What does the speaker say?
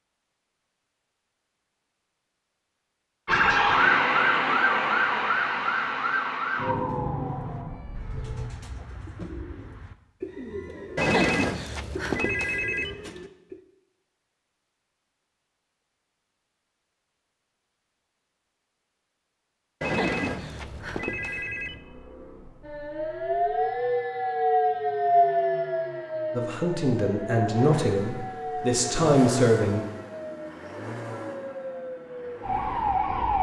Of Huntingdon and Nottingham, this time serving